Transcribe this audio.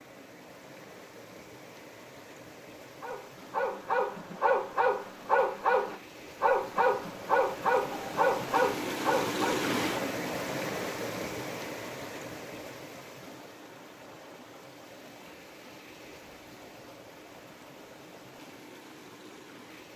(no speech)